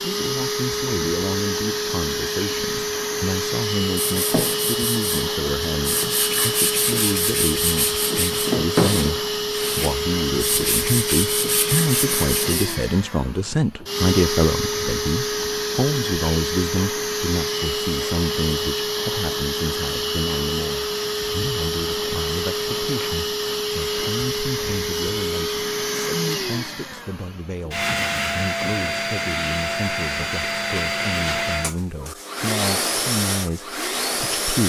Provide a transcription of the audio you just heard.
We were walking slowly along in deep conversation, and I saw her making little movements of her hands, as if she were very funny. Walking either sitting gently, and once or twice with his head in strong dissent. "My dear fellow," said he, "Holmes, with all his wisdom, did not foresee some things which have happened since I have been on the moor. He under the cloud of expectation, a tiny pinpoint of yellow light suddenly transfixed the dark veil, and glowed steadily in the center of the black square framed by the window. Now, my eyes, such tears